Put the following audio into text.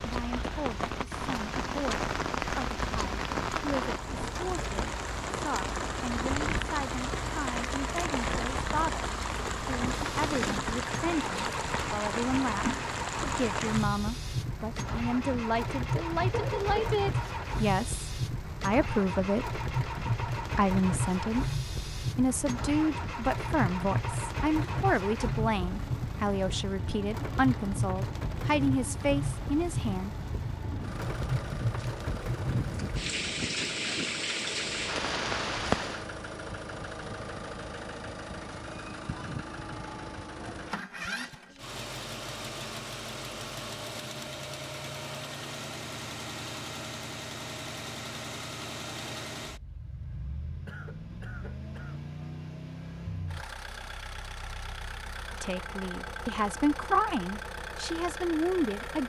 Lion pulled at the sound of the child, who was exhausted, sobbed, and ran beside him, crying and begging for his father, saying to everyone to defend him, while everyone laughed. "Forgive you, Mama, but I am delighted. Yes, I approve of it," Eileen assented, in a subdued but firm voice. "I'm horribly to blame," Alyosha repeated, unconsoled, hiding his face in his hand. Take leave. She has been crying. She has been wounded